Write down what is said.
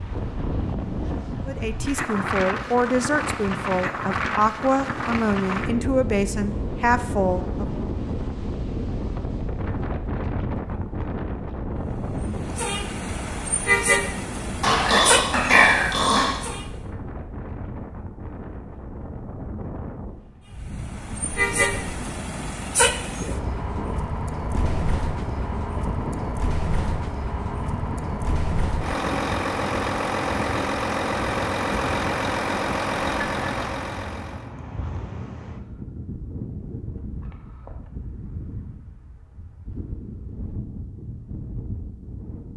Put a teaspoonful or dessert spoonful of aqua ammonia into a basin half full of